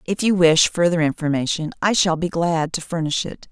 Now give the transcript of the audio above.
If you wish further information, I shall be glad to furnish it.